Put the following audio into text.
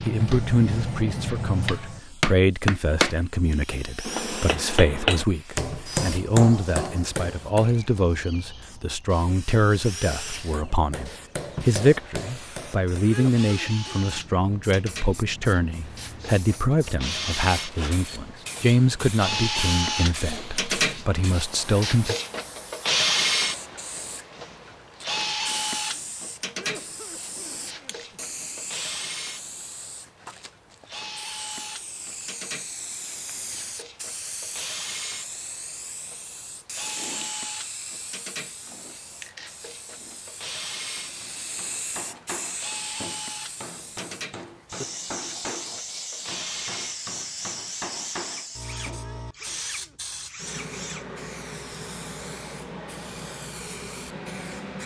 He importuned his priests for comfort, prayed, confessed, and communicated, but his faith was weak, and he owned that, in spite of all his devotions, the strong terrors of death were upon him. His victory, by relieving the nation from the strong dread of popish tyranny, had deprived him of half his influence. James could not be king in effect, but he must still continue.